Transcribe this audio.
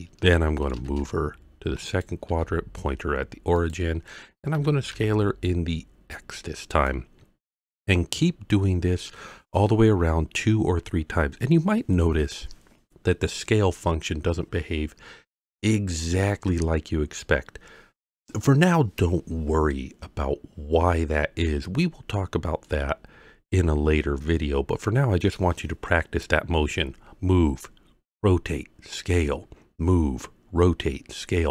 Then I'm going to move her to the second quadrant, point her at the origin, and I'm going to scale her in the X this time. And keep doing this all the way around 2 or 3 times. And you might notice that the scale function doesn't behave exactly like you expect. For now, don't worry about why that is. We will talk about that in a later video, but for now I just want you to practice that motion. Move, rotate, scale, move, rotate, scale.